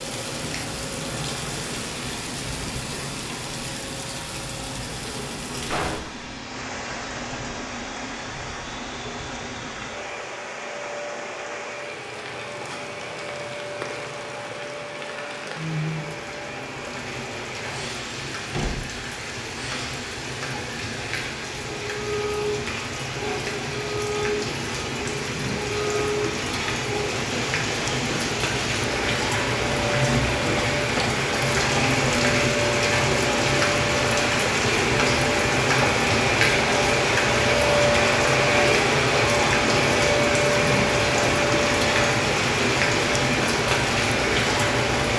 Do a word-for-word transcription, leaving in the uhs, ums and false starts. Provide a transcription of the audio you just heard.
(no speech)